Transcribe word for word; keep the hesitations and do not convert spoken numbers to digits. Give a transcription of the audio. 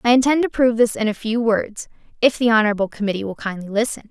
I intend to prove this in a few words, if the Honorable Committee will kindly listen.